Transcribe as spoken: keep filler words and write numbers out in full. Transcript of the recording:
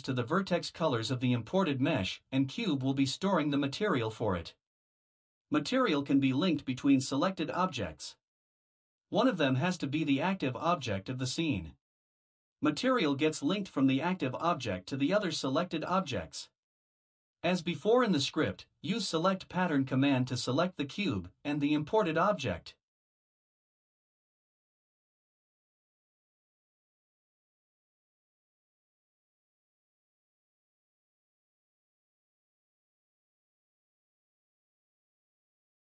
to the vertex colors of the imported mesh, and Cube will be storing the material for it. Material can be linked between selected objects. One of them has to be the active object of the scene. Material gets linked from the active object to the other selected objects. As before in the script, use Select Pattern command to select the cube and the imported object.